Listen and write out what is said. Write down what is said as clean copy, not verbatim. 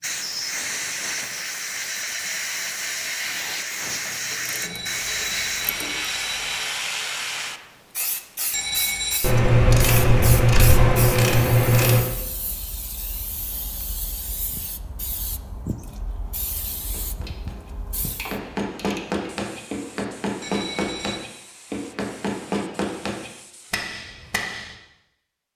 (no speech)